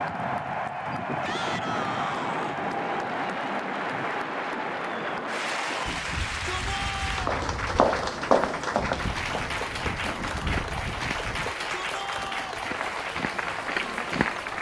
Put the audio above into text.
(no speech)